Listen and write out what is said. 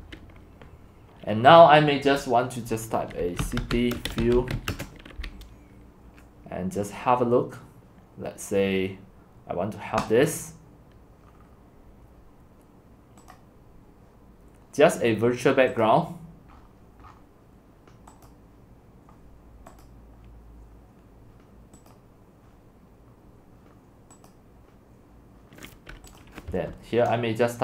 And now I may just want to just type a city view and just have a look. Let's say I want to have this. Just a virtual background. Then here I may just